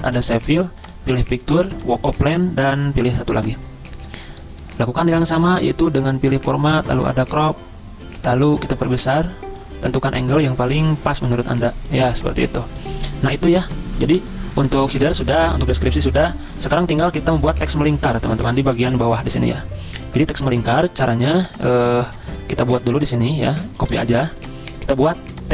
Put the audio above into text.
ada save file, pilih picture, walk of plan, dan pilih satu lagi. Lakukan yang sama, yaitu dengan pilih format, lalu ada crop, lalu kita perbesar, tentukan angle yang paling pas menurut Anda. Ya, seperti itu. Nah, itu ya. Jadi untuk header sudah, untuk deskripsi sudah. Sekarang tinggal kita membuat teks melingkar, teman-teman, di bagian bawah di sini ya. Jadi teks melingkar caranya kita buat dulu di sini ya. Copy aja. Kita buat